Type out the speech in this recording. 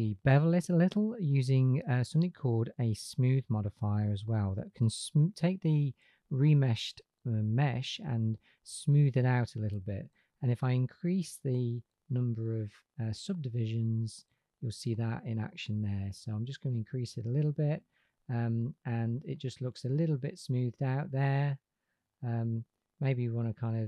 bevel it a little using something called a smooth modifier as well, that can take the remeshed mesh and smooth it out a little bit. And if I increase the number of subdivisions, you'll see that in action there. So I'm just going to increase it a little bit, and it just looks a little bit smoothed out there. Maybe we want to kind of